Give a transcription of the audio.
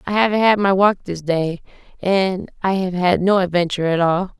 I haven't had my walk this day, and I have had no adventure at all.